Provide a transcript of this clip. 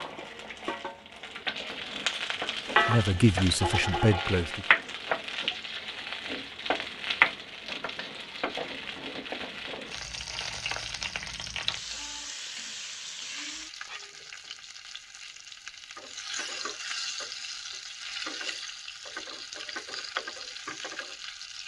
Never give you sufficient bedclothes to...